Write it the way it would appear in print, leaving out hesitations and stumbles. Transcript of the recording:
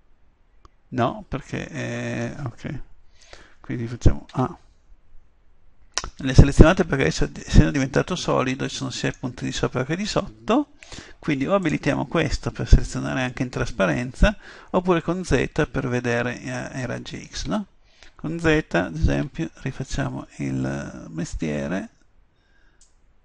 No, perché ok, quindi facciamo A. Le selezionate perché essendo diventato solido ci sono sia i punti di sopra che di sotto, quindi o abilitiamo questo per selezionare anche in trasparenza, oppure con Z per vedere i raggi X, no? Con Z ad esempio rifacciamo il mestiere,